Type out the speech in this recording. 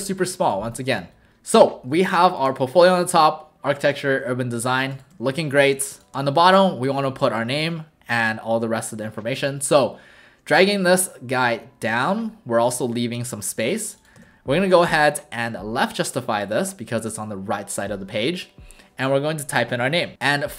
super small once again. So we have our portfolio on the top, architecture, urban design, looking great. On the bottom, we want to put our name and all the rest of the information. So dragging this guy down, we're also leaving some space. We're going to go ahead and left justify this because it's on the right side of the page. And we're going to type in our name. And